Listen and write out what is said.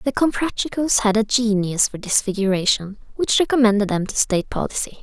The Comprachicos had a genius for disfiguration, which recommended them to state policy.